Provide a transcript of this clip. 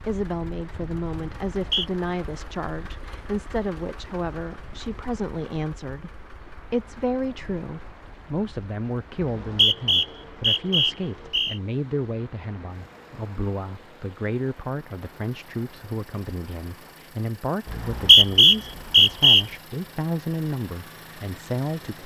Isabel made for the moment as if to deny this charge, instead of which, however, she presently answered, "It's very true." Most of them were killed in the attempt, but a few escaped and made their way to Hennebon, while Blois, the greater part of the French troops who accompanied him, and embarked with the Genoese and Spanish 8,000 in number, and sailed to